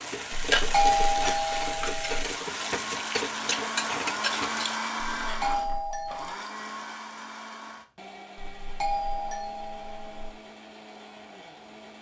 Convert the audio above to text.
(no speech)